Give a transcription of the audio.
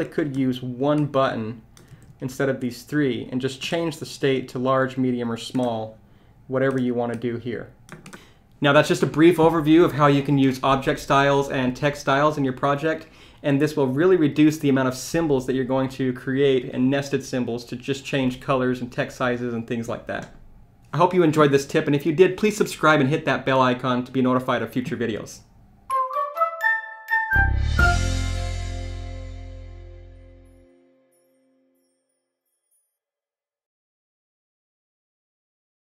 I could use one button instead of these 3 and just change the state to large, medium, or small, whatever you want to do here. Now that's just a brief overview of how you can use object styles and text styles in your project, and this will really reduce the amount of symbols that you're going to create and nested symbols to just change colors and text sizes and things like that. I hope you enjoyed this tip, and if you did, please subscribe and hit that bell icon to be notified of future videos.